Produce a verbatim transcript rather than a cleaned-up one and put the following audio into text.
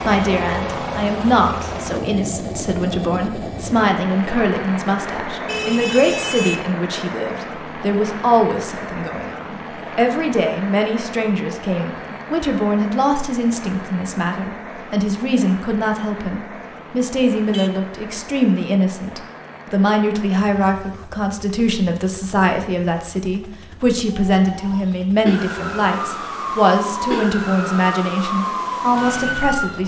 My dear aunt, I am not so innocent, said Winterbourne, smiling and curling his mustache. In the great city in which he lived, there was always something going on. Every day many strangers came. Winterbourne had lost his instinct in this matter, and his reason could not help him. Miss Daisy Miller looked extremely innocent. The minutely hierarchical constitution of the society of that city, which she presented to him in many different lights, was, to Winterbourne's imagination, almost oppressively